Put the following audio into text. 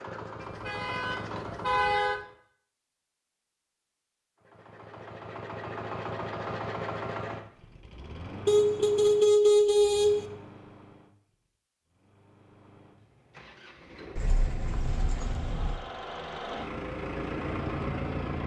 (no speech)